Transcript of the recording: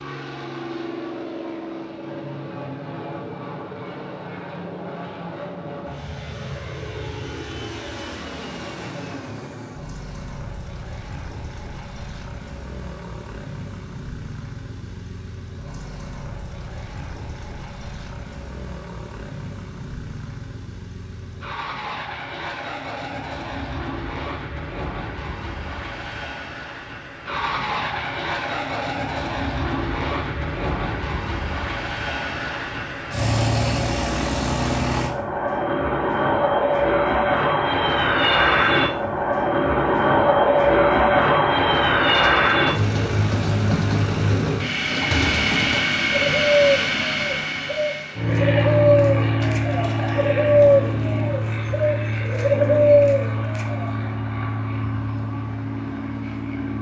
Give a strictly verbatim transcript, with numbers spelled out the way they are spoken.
(no speech)